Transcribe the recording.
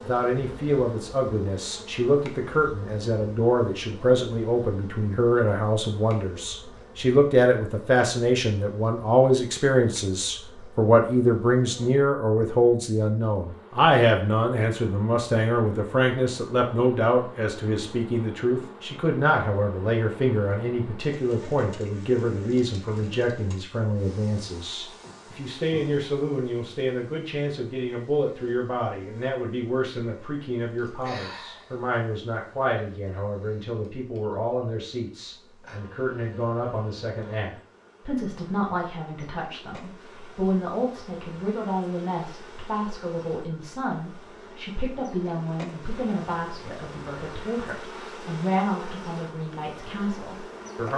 Without any feel of its ugliness, she looked at the curtain as at a door that should presently open between her and a house of wonders. She looked at it with the fascination that one always experiences for what either brings near or withholds the unknown. "I have none," answered the mustanger with a frankness that left no doubt as to his speaking the truth. She could not, however, lay her finger on any particular point that would give her the reason for rejecting these friendly advances. "If you stay in your saloon, you'll stand a good chance of getting a bullet through your body, and that would be worse than the creaking of your powders." Her mind was not quiet again, however, until the people were all in their seats, and the curtain had gone up on the second act. Princess did not like having to touch them, but when the old snake had wriggled out of the nest to bask a little in the sun, she picked up the young one and put them in a basket as the bird had told her, and ran off to find the Green Knight's castle.